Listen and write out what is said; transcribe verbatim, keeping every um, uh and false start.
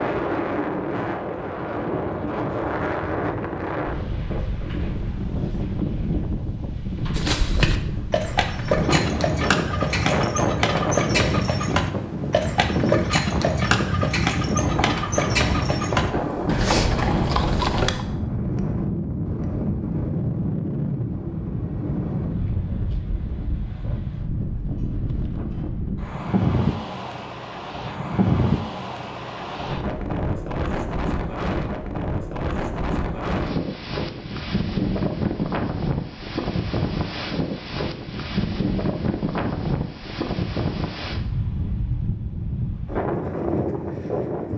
(no speech)